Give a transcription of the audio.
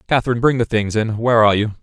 Catherine, bring the things in. Where are you?